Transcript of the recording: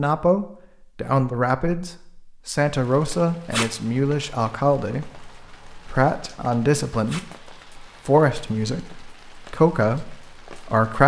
Napo, down the Rapids, Santa Rosa and its mulish alcalde, Pratt on discipline, forest music, coca, are